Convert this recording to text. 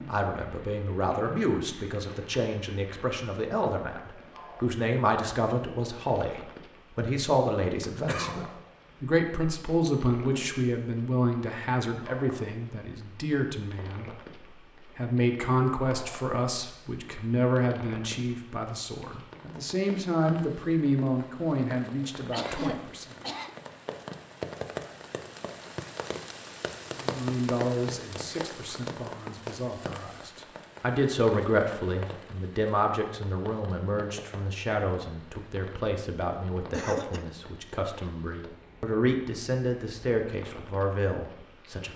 I remember being rather amused because of the change in the expression of the elder man, whose name I discovered was Holly, when he saw the ladies advancing. The great principles upon which we have been willing to hazard everything that is dear to man have made conquest for us which could never have been achieved by the sword. At the same time, the premium on coin had reached about 20%. $1 million and 6% bonds was authorized. I did so regretfully, and the dim objects in the room emerged from the shadows and took their place about me with the helpfulness which custom breeds. Marguerite descended the staircase with Varville, such a